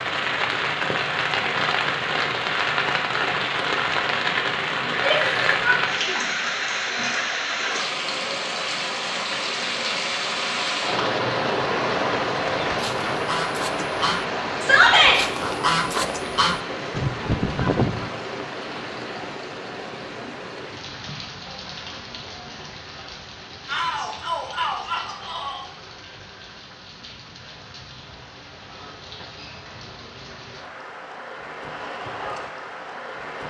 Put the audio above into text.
(no speech)